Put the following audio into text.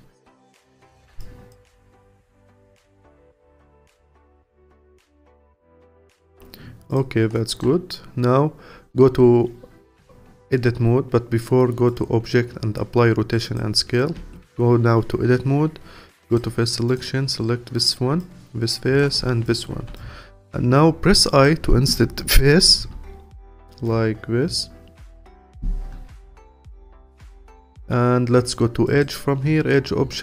Okay, that's good. Now go to edit mode, but before go to object and apply rotation and scale. Go now to edit mode, go to face selection, select this one, this face and this one, and now press I to insert face like this, and let's go to edge from here, edge option.